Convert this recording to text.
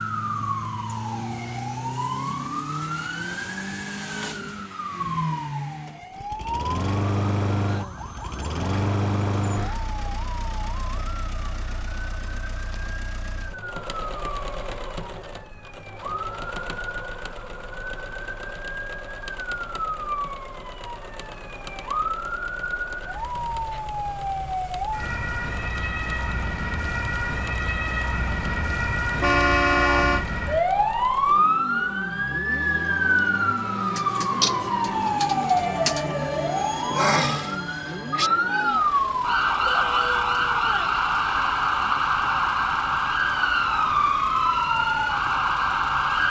(no speech)